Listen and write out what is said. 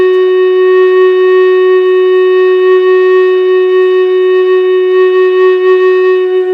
(no speech)